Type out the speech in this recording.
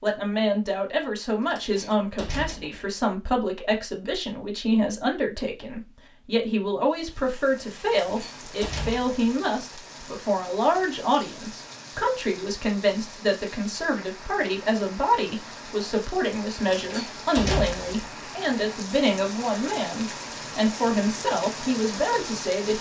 Let a man doubt ever so much his own capacity for some public exhibition which he has undertaken, yet he will always prefer to fail, if fail he must, before a large audience. Contri was convinced that the Conservative party, as a body, was supporting this measure, unwillingly, and at the bidding of one man, and for himself he was bound to say that